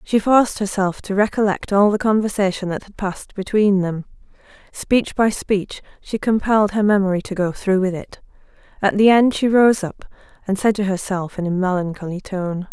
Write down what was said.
She forced herself to recollect all the conversation that had passed between them. Speech by speech, she compelled her memory to go through with it. At the end she rose up, and said to herself in a melancholy tone,